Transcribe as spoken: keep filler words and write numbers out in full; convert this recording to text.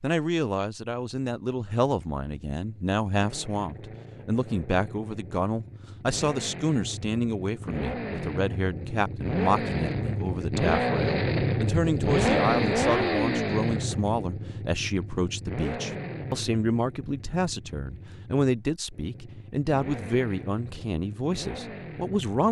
Then I realized that I was in that little hell of mine again, now half swamped, and looking back over the gunwale, I saw the schooner standing away from me, with the red-haired captain mocking at me over the taffrail, and turning towards the island saw the launch growing smaller as she approached the beach. All seemed remarkably taciturn, and when they did speak, endowed with very uncanny voices. What was wrong